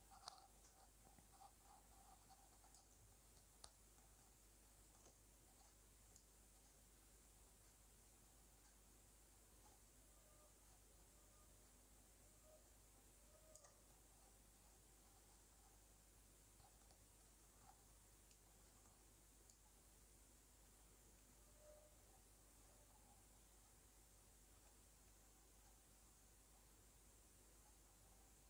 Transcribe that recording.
(no speech)